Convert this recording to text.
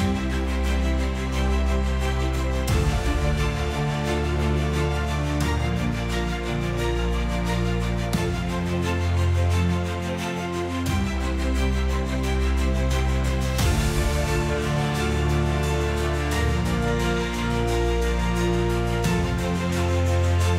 (no speech)